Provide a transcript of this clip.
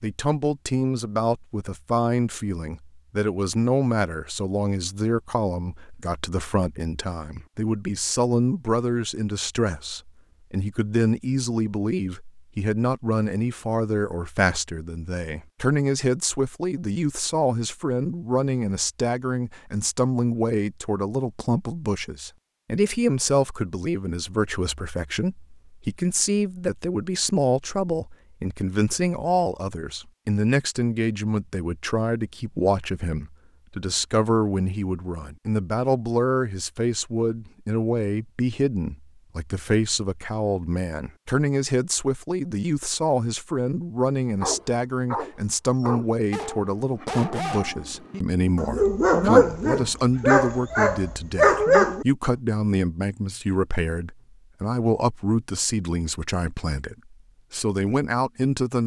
They tumbled teams about with a fine feeling that it was no matter so long as their column got to the front in time. They would be sullen brothers in distress, and he could then easily believe he had not run any farther or faster than they. Turning his head swiftly, the youth saw his friend running in a staggering and stumbling way toward a little clump of bushes. And if he himself could believe in his virtuous perfection, he conceived that there would be small trouble in convincing all others. In the next engagement they would try to keep watch of him, to discover when he would run. In the battle blur his face would, in a way, be hidden, like the face of a cowled man. Turning his head swiftly, the youth saw his friend running in a staggering and stumbling way toward a little clump of bushes. Many more. Come, let us undo the work we did today. You cut down the embankments you repaired, and I will uproot the seedlings which I planted. So they went out into the